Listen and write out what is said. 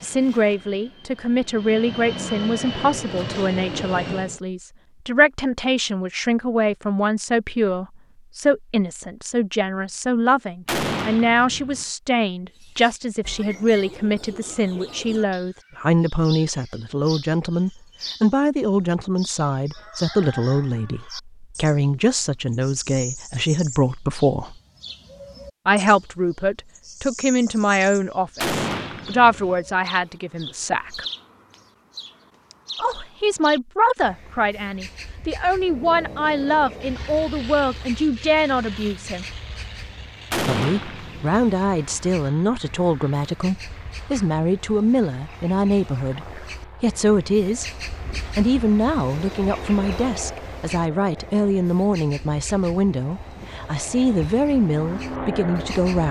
sin gravely, to commit a really great sin was impossible to a nature like Leslie's. Direct temptation would shrink away from one so pure, so innocent, so generous, so loving. And now she was stained, just as if she had really committed the sin which she loathed. Behind the pony sat the little old gentleman, and by the old gentleman's side sat the little old lady, carrying just such a nosegay as she had brought before. I helped Rupert, took him into my own office, but afterwards I had to give him the sack. "Oh, he's my brother," cried Annie, "the only one I love in all the world, and you dare not abuse him." Polly, round-eyed still and not at all grammatical, is married to a miller in our neighbourhood. Yet so it is, and even now, looking up from my desk as I write early in the morning at my summer window, I see the very mill beginning to go round.